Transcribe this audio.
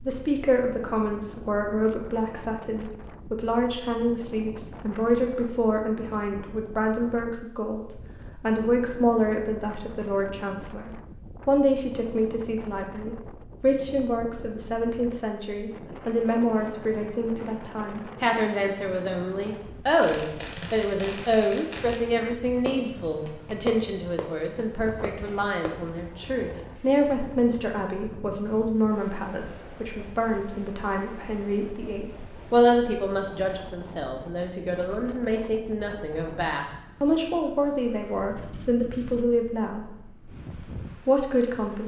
The Speaker of the Commons wore a robe of black satin, with large hanging sleeves, embroidered before and behind with Brandenburgs of gold, and a wig smaller than that of the Lord Chancellor. One day she took me to see the library, rich in works of the 17th century and in memoirs relating to that time. Catherine's answer was only, "Oh!" but it was an "oh" expressing everything needful, attention to his words, and perfect reliance on their truth. Near Westminster Abbey was an old Norman palace, which was burnt in the time of Henry VIII. Well, other people must judge for themselves, and those who go to London may think nothing of Bath. How much more worthy they were than the people who live now. What good company